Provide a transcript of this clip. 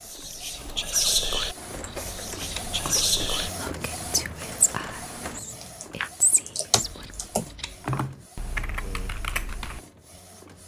Look into its eyes. It sees what